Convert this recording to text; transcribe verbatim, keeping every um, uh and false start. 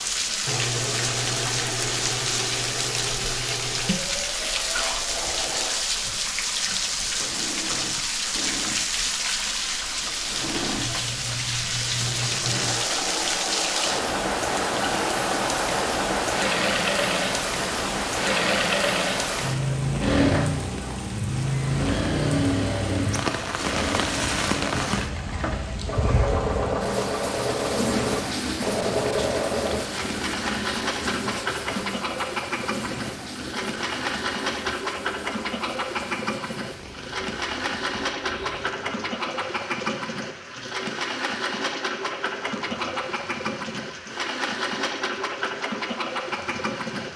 (no speech)